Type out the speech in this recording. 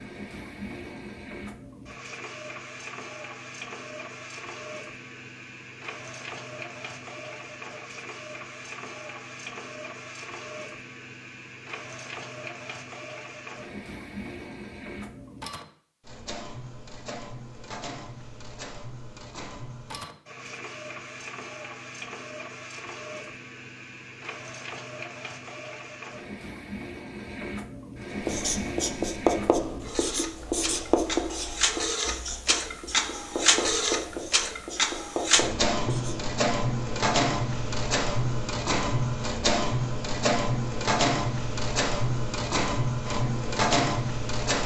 (no speech)